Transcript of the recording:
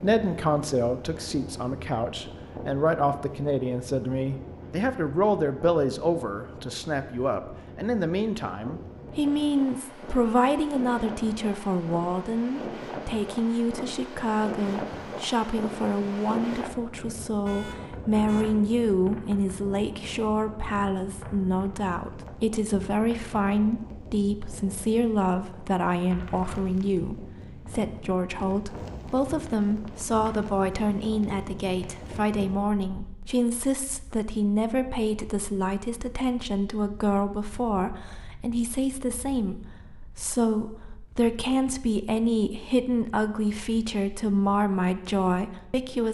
Ned and Conseil took seats on the couch, and right off the Canadian said to me, "They have to roll their bellies over to snap you up, and in the meantime..." He means providing another teacher for Walden, taking you to Chicago, shopping for a wonderful trousseau, marrying you in his lakeshore palace, no doubt. It is a very fine, deep, sincere love that I am offering you," said George Holt. Both of them saw the boy turn in at the gate Friday morning. She insists that he never paid the slightest attention to a girl before, and he says the same. So there can't be any hidden ugly feature to mar my joy.